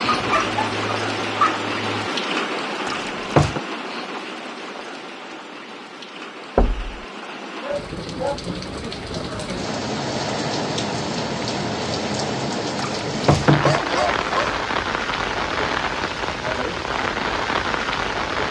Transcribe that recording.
(no speech)